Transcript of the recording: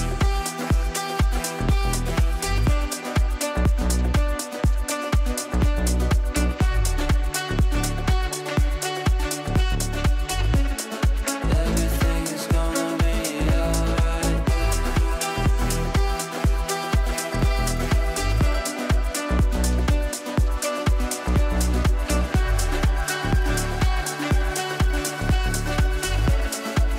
(no speech)